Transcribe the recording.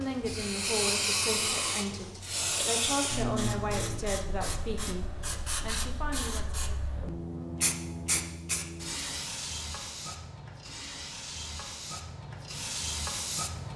lingered in the hall as the quartet entered. They passed her on their way upstairs without speaking, and she finally went.